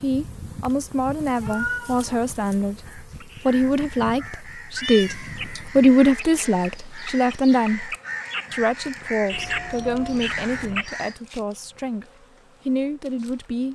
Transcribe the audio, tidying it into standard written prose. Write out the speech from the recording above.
He, almost more than ever, was her standard. What he would have liked, she did. What he would have disliked, she left undone. The wretched dwarfs were going to make anything to add to Thor's strength. He knew that it would be